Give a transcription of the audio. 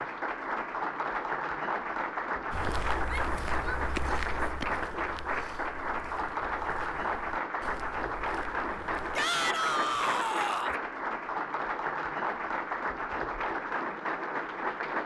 (no speech)